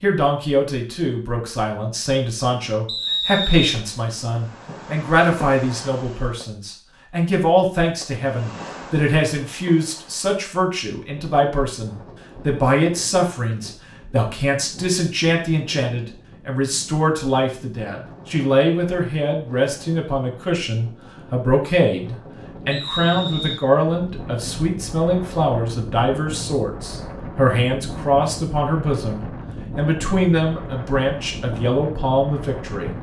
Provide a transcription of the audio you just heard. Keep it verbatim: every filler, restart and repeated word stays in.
Here Don Quixote, too, broke silence, saying to Sancho, "Have patience, my son, and gratify these noble persons, and give all thanks to heaven that it has infused such virtue into thy person, that by its sufferings thou canst disenchant the enchanted, and restore to life the dead." She lay with her head resting upon a cushion of brocade, and crowned with a garland of sweet-smelling flowers of divers sorts, her hands crossed upon her bosom, and between them a branch of yellow palm of victory.